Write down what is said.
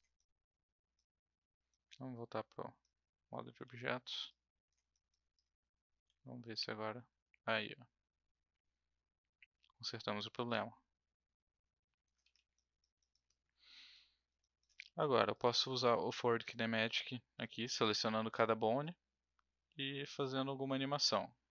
Vamos voltar para o modo de objetos. Vamos ver se agora... Aí, ó. Consertamos o problema. Agora eu posso usar o Forward Kinematic aqui, selecionando cada bone e fazendo alguma animação.